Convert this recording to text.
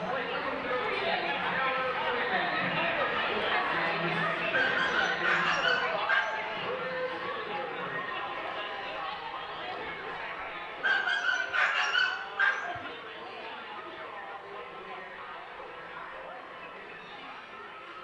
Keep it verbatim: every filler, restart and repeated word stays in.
(no speech)